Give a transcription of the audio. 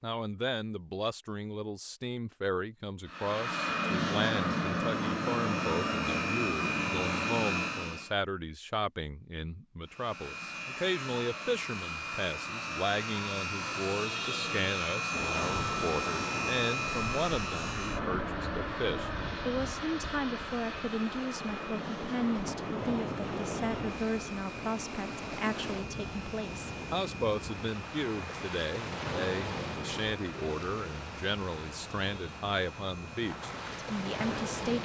Now and then the blustering little steam ferry comes across to land Kentucky farm folk and their mules going home from a Saturday's shopping in Metropolis. Occasionally a fisherman passes, wagging on his oars to scan us and our reporters, and from one of them we purchased a fish. It was some time before I could induce my poor companions to believe that this sad reverse in our prospects had actually taken place. Houseboats had been few today, they of the shanty order and generally stranded high upon the beach. In the empty state